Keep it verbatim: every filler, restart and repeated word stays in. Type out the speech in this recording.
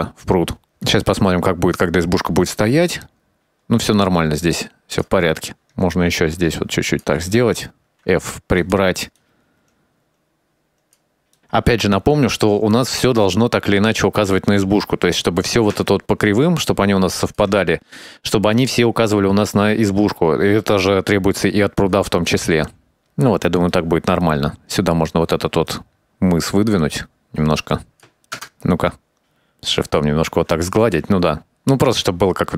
в пруд. Сейчас посмотрим, как будет, когда избушка будет стоять. Ну, все нормально здесь, все в порядке. Можно еще здесь вот чуть-чуть так сделать. F прибрать. Опять же напомню, что у нас все должно так или иначе указывать на избушку. То есть, чтобы все вот это вот по кривым, чтобы они у нас совпадали, чтобы они все указывали у нас на избушку. И это же требуется и от пруда в том числе. Ну вот, я думаю, так будет нормально. Сюда можно вот этот вот мыс выдвинуть немножко. Ну-ка, с шифтом немножко вот так сгладить. Ну да. Ну просто, чтобы было как